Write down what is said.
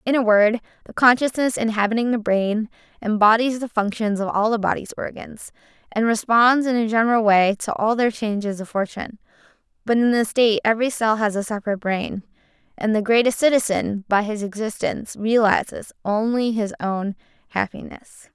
In a word, the consciousness inhabiting the brain embodies the functions of all the body's organs and responds in a general way to all their changes of fortune. But in this state, every cell has a separate brain, and the greatest citizen, by his existence, realizes only his own happiness.